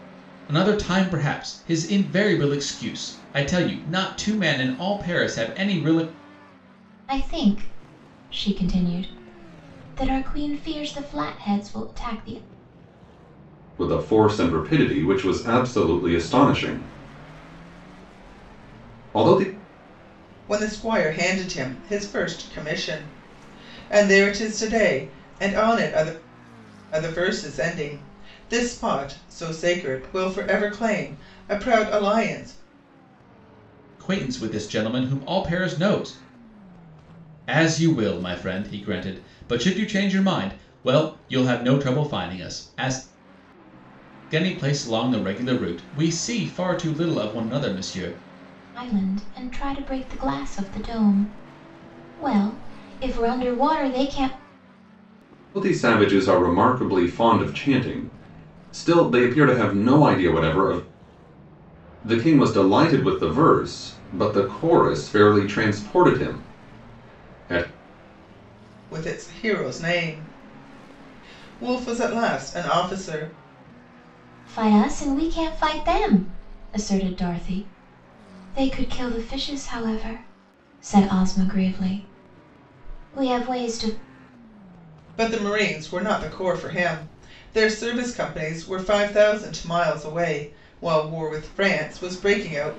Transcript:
Another time perhaps, his invariable excuse. I tell you, not 2 men in all Paris have any real... I think, she continued, that our queen fears the Flatheads will attack the... with a force and rapidity which was absolutely astonishing. Although when the squire handed him his first commission. And there it is today, and on it are the verses ending, "This spot, so sacred, will forever claim a proud alliance." Acquaintance with this gentleman whom all Paris knows. As you will, my friend, he granted, but should you change your mind, well, you'll have no trouble finding us. Ask any place along the regular route. We see far too little of one another, monsieur. Island and try to break the glass of the dome. Well, if we're underwater, they can't... Well, these savages are remarkably fond of chanting. Still, they appear to have no idea whatever of... The king was delighted with the verse, but the chorus fairly transported him. With its hero's name. Wolfe was at last an officer. Fight us and we can't fight them, asserted Dorothy. They could kill the fishes, however, said Ozma gravely. We have ways to... But the Marines were not the corps for him. Their service companies were 5,000 miles away, while war with France was breaking out